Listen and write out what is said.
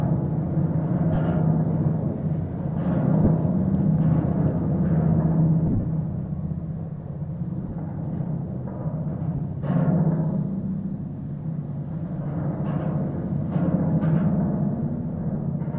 (no speech)